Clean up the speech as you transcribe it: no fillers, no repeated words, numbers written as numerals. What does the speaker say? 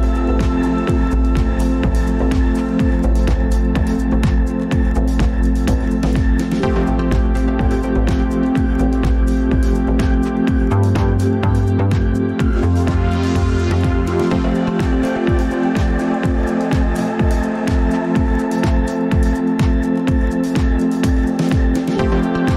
(no speech)